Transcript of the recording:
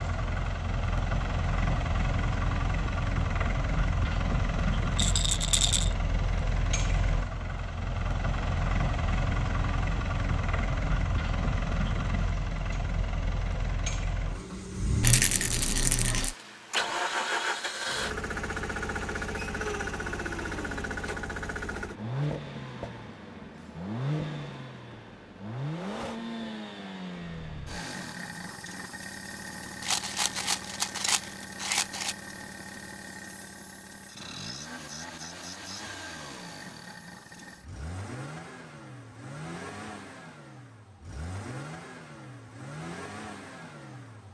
(no speech)